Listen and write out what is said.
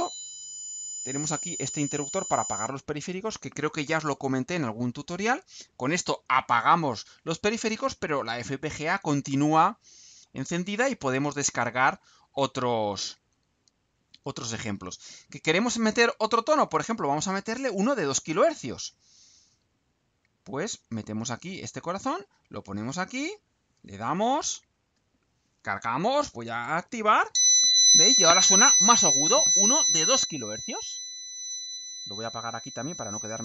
tenemos aquí este interruptor para apagar los periféricos, que creo que ya os lo comenté en algún tutorial. Con esto apagamos los periféricos, pero la FPGA continúa encendida y podemos descargar otros ejemplos. ¿Que queremos meter otro tono? Por ejemplo, vamos a meterle uno de 2 kHz. Pues metemos aquí este corazón, lo ponemos aquí, le damos, cargamos, voy a activar. ¿Veis? Y ahora suena más agudo, uno de 2 kHz. Lo voy a apagar aquí también para no quedarme